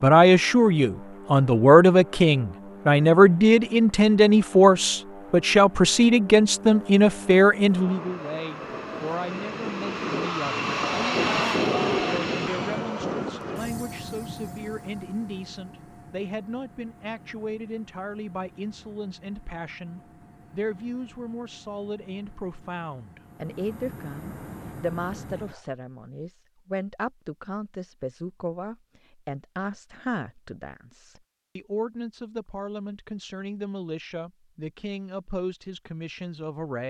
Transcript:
But I assure you, on the word of a king, I never did intend any force, but shall proceed against them in a fair and legal way, for I never meant any of their remonstrance, language so severe and indecent. They had not been actuated entirely by insolence and passion. Their views were more solid and profound. And Aderkan, the master of ceremonies, went up to Countess Bezúkhova and asked her to dance. The ordinance of the Parliament concerning the militia, the king opposed his commissions of array.